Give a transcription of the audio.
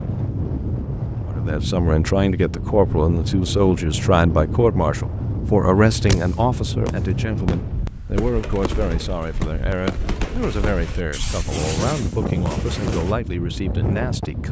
Part of that summer in trying to get the corporal and the 2 soldiers tried by court-martial for arresting an officer and a gentleman. They were, of course, very sorry for their error. There was a very fair scuffle all round. The booking office and Golightly received a nasty cut.